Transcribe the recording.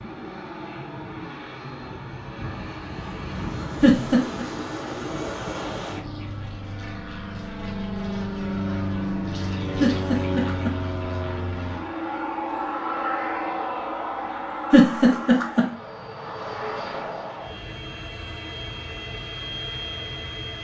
(no speech)